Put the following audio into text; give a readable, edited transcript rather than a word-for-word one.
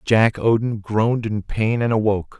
Jack Odin groaned in pain and awoke.